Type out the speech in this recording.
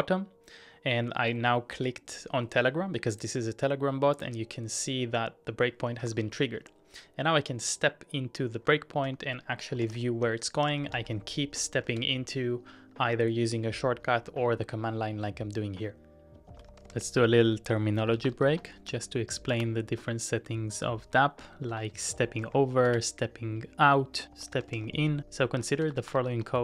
bottom. And I now clicked on Telegram because this is a Telegram bot, and you can see that the breakpoint has been triggered. And now I can step into the breakpoint and actually view where it's going. I can keep stepping into either using a shortcut or the command line like I'm doing here. Let's do a little terminology break just to explain the different settings of DApp, like stepping over, stepping out, stepping in. So consider the following code.